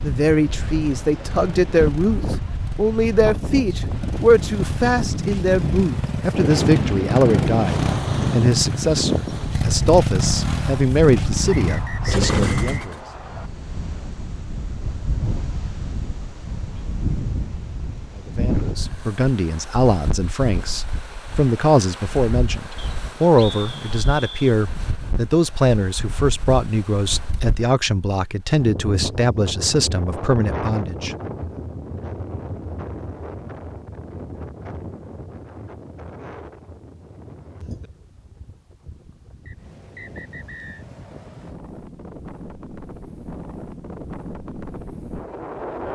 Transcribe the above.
The very trees they tugged at their roots, only their feet were too fast in their boots. After this victory, Alaric died, and his successor, Astolphus, having married Placidia, sister of the emperors. The Vandals, Burgundians, Alans, and Franks, from the causes before mentioned. Moreover, it does not appear that those planners who first brought Negroes at the auction block intended to establish a system of permanent bondage.